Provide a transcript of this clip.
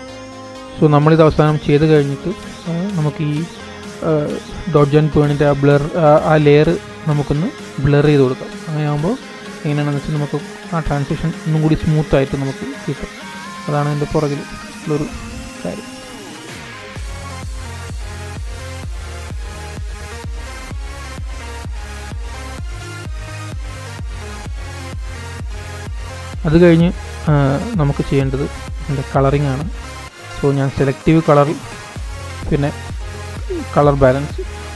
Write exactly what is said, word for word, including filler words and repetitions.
So നമ്മളിത് അവസാനം ചെയ്ത് കഴിഞ്ഞിട്ട് നമുക്ക് ഈ ഡോട്ട് ജെൻ പോയിൻറ്റിൻ്റെ ആ ബ്ലർ ആ ലെയർ നമുക്കൊന്ന് ബ്ലർ ചെയ്ത് കൊടുക്കാം. അങ്ങനെയാകുമ്പോൾ എങ്ങനെയാണെന്ന് വെച്ചാൽ നമുക്ക് ആ ട്രാൻസിഷൻ ഒന്നും കൂടി സ്മൂത്തായിട്ട് നമുക്ക് കിട്ടും. അതാണ് എൻ്റെ പുറകിൽ ഉള്ളൊരു കാര്യം. അത് കഴിഞ്ഞ് നമുക്ക് ചെയ്യേണ്ടത് എൻ്റെ കളറിംഗ് ആണ്. സോ ഞാൻ സെലക്റ്റീവ് കളർ പിന്നെ കളർ ബാലൻസ്